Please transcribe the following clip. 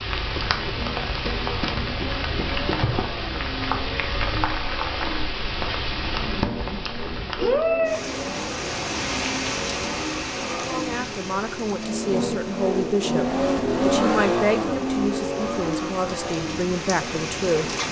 After Monaco went to see a certain holy bishop, that she might beg him to use his influence with Augustine to bring him back to the truth.